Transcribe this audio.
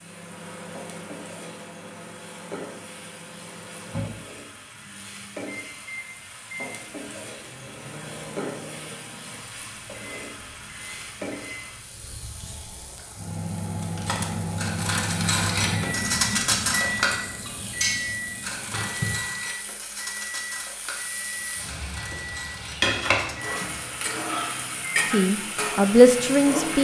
A blistering speed